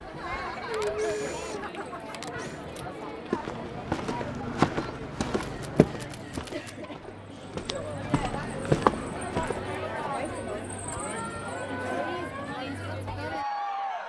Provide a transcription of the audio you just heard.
(no speech)